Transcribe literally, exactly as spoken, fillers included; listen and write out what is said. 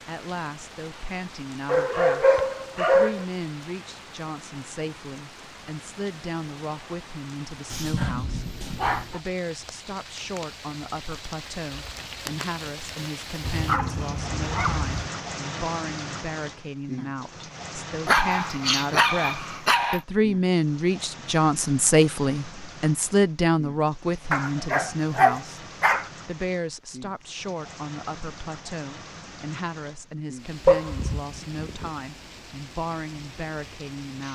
At last, though panting and out of breath, the three men reached Johnson safely and slid down the rock with him into the snow house. The bears stopped short on the upper plateau, and Hatteras and his companions lost no time in barring and barricading them out. Though panting and out of breath, the three men reached Johnson safely and slid down the rock with him into the snow house. The bears stopped short on the upper plateau, and Hatteras and his companions lost no time in barring and barricading them out.